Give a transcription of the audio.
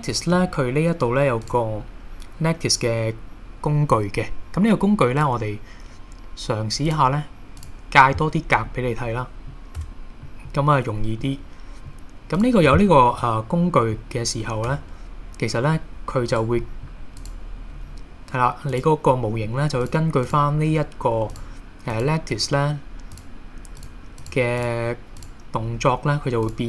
Nactis 咧，佢呢一度咧有個 Nactis 嘅工具嘅，咁呢個工具咧，我哋嘗試下咧界多啲格俾你睇啦，咁啊容易啲。咁呢個有呢個工具嘅時候咧，其實咧佢就會係啦，你嗰個模型咧就會根據翻呢一個Nactis 咧嘅動作咧，佢就會變